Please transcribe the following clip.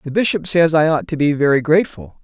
The bishop says I ought to be very grateful.